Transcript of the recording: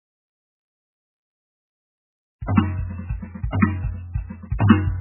(no speech)